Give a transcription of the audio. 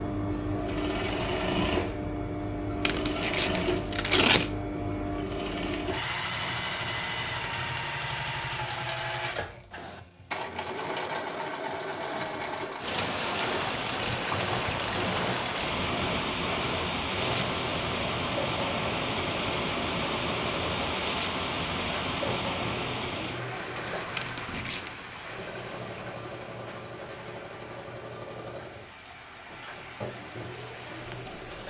(no speech)